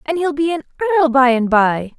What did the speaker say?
and he'll be in Earl by and by.